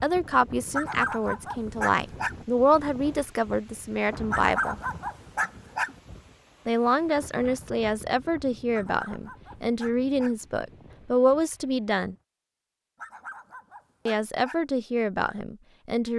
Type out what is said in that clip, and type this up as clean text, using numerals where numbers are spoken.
Other copies soon afterwards came to light. The world had rediscovered the Samaritan Bible. They longed as earnestly as ever to hear about him and to read in his book. But what was to be done? As ever to hear about him and to